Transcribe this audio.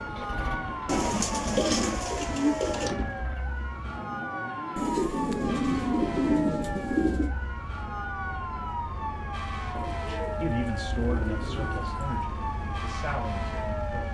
You'd even stored enough surplus energy to salvage